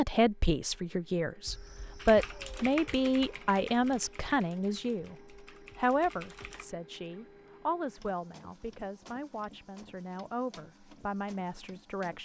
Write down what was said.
headpiece for your years, but maybe I am as cunning as you." "However," said she, "all is well now, because my watchments are now over, by my master's direction."